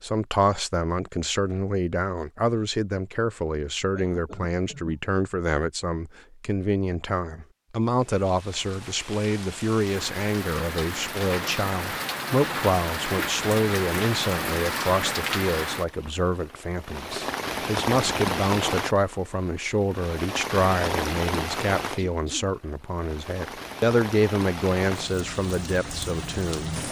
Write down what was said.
Some tossed them unconcernedly down. Others hid them carefully, asserting their plans to return for them at some convenient time. A mounted officer displayed the furious anger of a spoiled child. Smoke clouds went slowly and insolently across the fields like observant phantoms. His musket bounced a trifle from his shoulder at each stride and made his cap feel uncertain upon his head. The other gave him a glance as from the depths of a tomb.